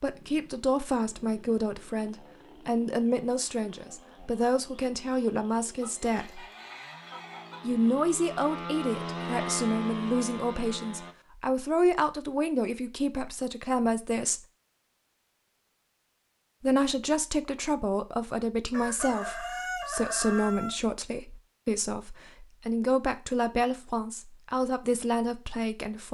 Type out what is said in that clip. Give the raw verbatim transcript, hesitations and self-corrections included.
But keep the door fast, my good old friend, and admit no strangers but those who can tell you La Masque is dead." "You noisy old idiot," cried Zimmerman, losing all patience. "I will throw you out of the window if you keep up such a clamor as this." "Then I shall just take the trouble of admitting myself," said Sir Norman shortly. "Face off, and go back to La Belle France, out of this land of plague and